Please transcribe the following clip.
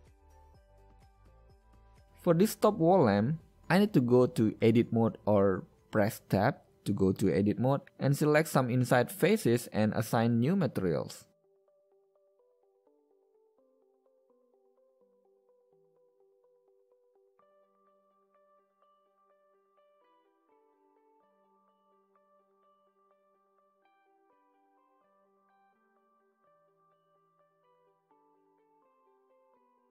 For this top wall lamp, I need to go to edit mode or press tab to go to edit mode and select some inside faces and assign new materials.